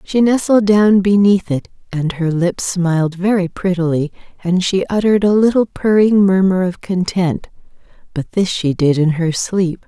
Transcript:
She nestled down beneath it, and her lips smiled very prettily, and she uttered a little purring murmur of content, but this she did in her sleep.